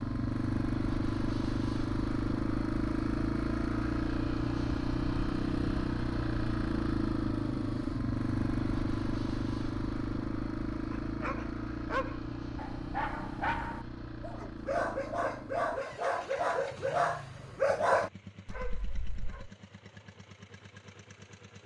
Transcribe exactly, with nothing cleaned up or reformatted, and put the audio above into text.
(no speech)